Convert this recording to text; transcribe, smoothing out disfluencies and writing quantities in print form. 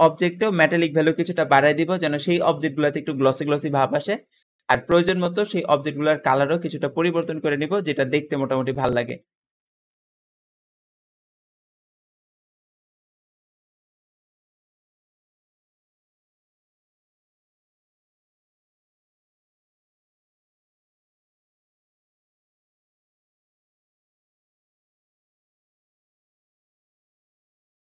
অবজেক্টেও metallic value কিছুটা বাড়ায় দিব যেন সেই অবজেক্টগুলোতে একটু গ্লসি গ্লসি ভাব আসে। আর প্রয়োজন মতো সেই অবজেক্টগুলোর কালারও কিছুটা পরিবর্তন করে নিব যেটা দেখতে মোটামুটি ভালো লাগে।